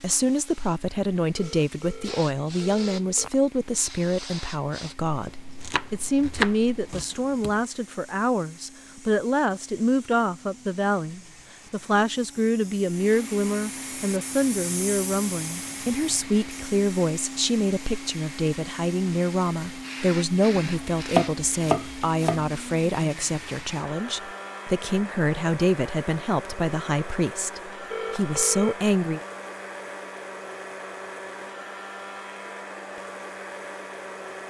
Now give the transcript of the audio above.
As soon as the prophet had anointed David with the oil, the young man was filled with the Spirit and power of God. It seemed to me that the storm lasted for hours, but at last it moved off up the valley. The flashes grew to be a mere glimmer, and the thunder mere rumbling. In her sweet, clear voice, she made a picture of David hiding near Ramah. There was no one who felt able to say, "I am not afraid, I accept your challenge." The king heard how David had been helped by the high priest. He was so angry.